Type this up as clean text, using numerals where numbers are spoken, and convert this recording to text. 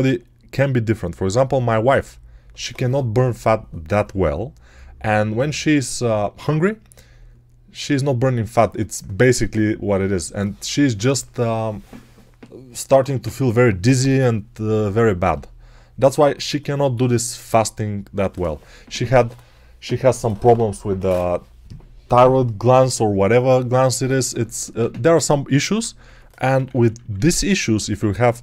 It can be different. For example, my wife, she cannot burn fat that well, and when she's hungry, she's not burning fat. It's basically what it is, and she's just starting to feel very dizzy and very bad. That's why she cannot do this fasting that well. She has some problems with the thyroid glands or whatever glands it is. There are some issues, and with these issues, if you have